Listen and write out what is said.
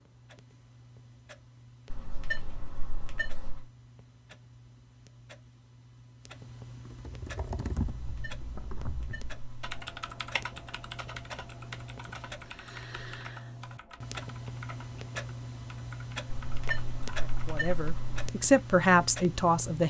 Whatever, except perhaps a toss of the